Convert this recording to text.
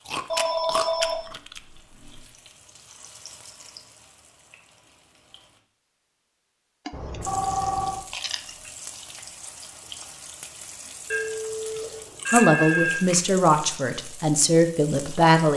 A level with Mr. Rochfort and Sir Philip Baddely.